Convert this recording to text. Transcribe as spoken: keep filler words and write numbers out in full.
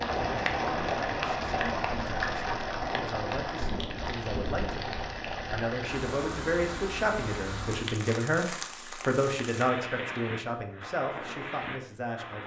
Here's our legacy, things I would like to do. Another she devoted to various good shopping adornments which had been given her. For though she did not expect to do any shopping herself, she thought Missus Ashe might